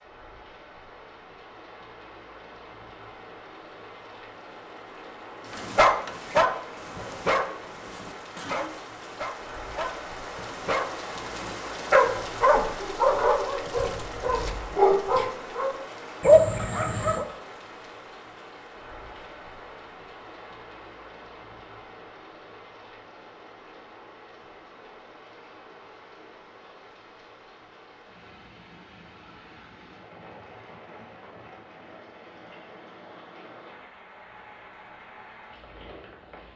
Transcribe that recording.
(no speech)